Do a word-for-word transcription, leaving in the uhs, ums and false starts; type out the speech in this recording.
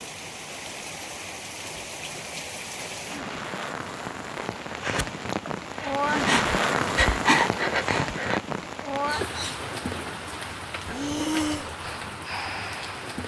(no speech)